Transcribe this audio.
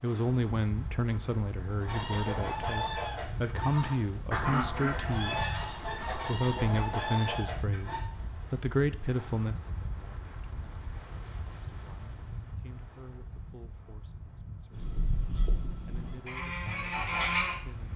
It was only when, turning suddenly to her, he blurted out twice, "I've come to you. I've come straight to you," without being able to finish his phrase, that the great pitifulness of that love which he now felt justified came to her with the full force of its misery, and in mid-air the sound of her voice, thin and